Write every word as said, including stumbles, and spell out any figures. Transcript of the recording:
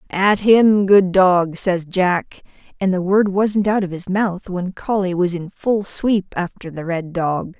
"At him, good dog," says Jack, and the word wasn't out of his mouth when Collie was in full sweep after the red dog.